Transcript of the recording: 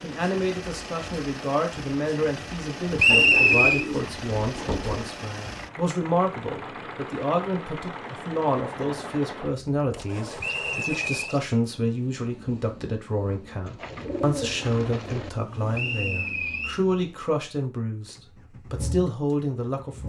An animated discussion with regard to the measure and feasibility of providing for its wants and one strand. It was remarkable that the argument partook of none of those fierce personalities with which discussions were usually conducted at Roaring Camp. Once showed them Kentuck lying there, cruelly crushed and bruised, but still holding the luck of